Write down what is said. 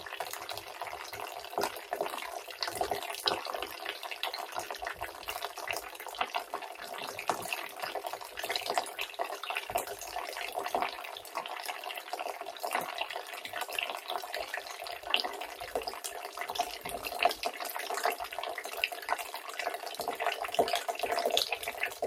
(no speech)